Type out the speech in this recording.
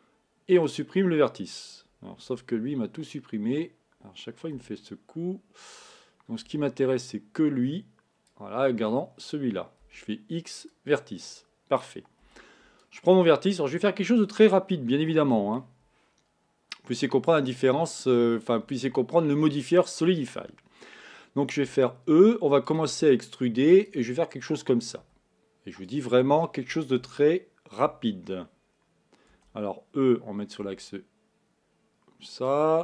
Et on supprime le vertice. Alors, sauf que lui, il m'a tout supprimé. Alors, chaque fois, il me fait ce coup. Donc, ce qui m'intéresse, c'est que lui. Voilà, gardant celui-là. Je fais X vertice. Parfait. Je prends mon vertice. Alors, je vais faire quelque chose de très rapide, bien évidemment. Hein. Vous puissiez comprendre la différence, puissiez comprendre le modifier Solidify. Donc, je vais faire E. On va commencer à extruder. Et je vais faire quelque chose comme ça. Et je vous dis vraiment quelque chose de très rapide. Alors, E, on met sur l'axe ça.